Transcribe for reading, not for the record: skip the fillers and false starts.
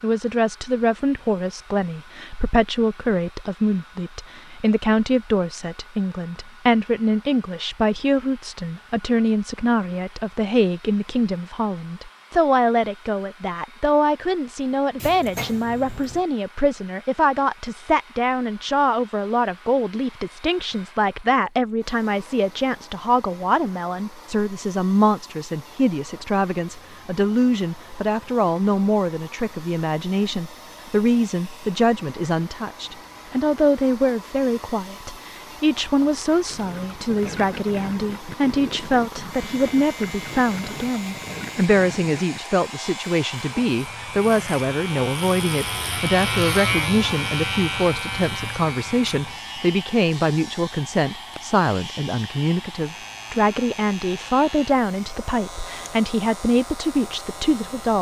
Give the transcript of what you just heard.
It was addressed to the Reverend Horace Glennie, perpetual curate of Moonfleet, in the county of Dorset, England, and written in English by Hugh Rootston, attorney and signariat of the Hague in the Kingdom of Holland. So I let it go at that, though I couldn't see no advantage in my representing a prisoner if I got to set down and chaw over a lot of gold-leaf distinctions like that every time I see a chance to hog a watermelon. Sir, this is a monstrous and hideous extravagance, a delusion, but after all no more than a trick of the imagination. The reason, the judgment is untouched. And although they were very quiet, each one was so sorry to lose Raggedy Andy, and each felt that he would never be found again. Embarrassing as each felt the situation to be, there was, however, no avoiding it, and after a recognition and a few forced attempts at conversation, they became, by mutual consent, silent and uncommunicative. Raggedy Andy farther down into the pipe, and he had been able to reach the two little dolls.